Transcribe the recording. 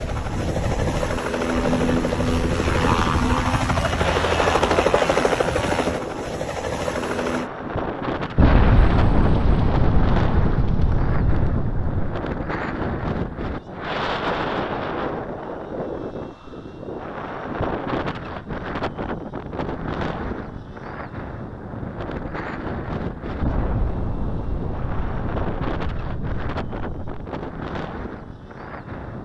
(no speech)